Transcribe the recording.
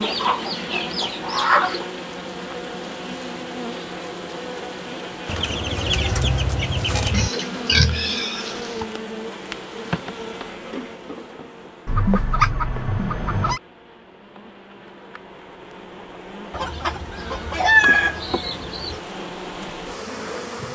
(no speech)